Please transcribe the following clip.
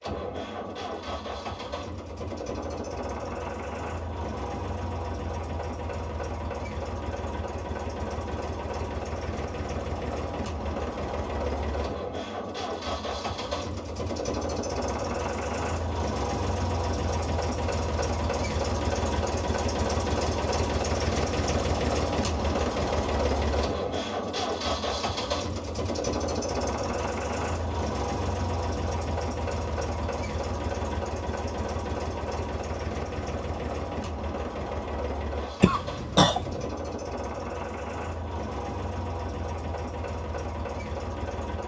(no speech)